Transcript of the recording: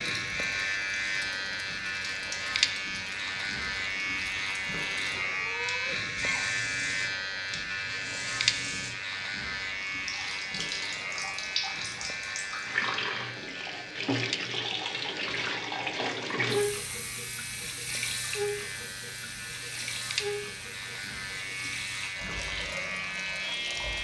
(no speech)